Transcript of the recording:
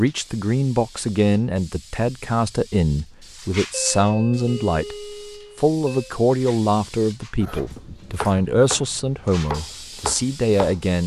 reached the green box again and the Tadcaster Inn, with its sounds and light, full of the cordial laughter of the people, to find Ursus and Homo, to see Dea again,